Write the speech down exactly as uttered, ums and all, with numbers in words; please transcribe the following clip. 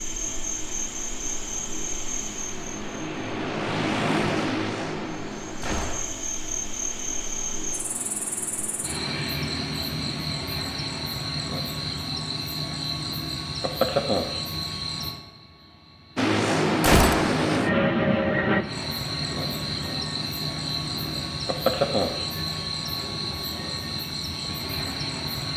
Accept.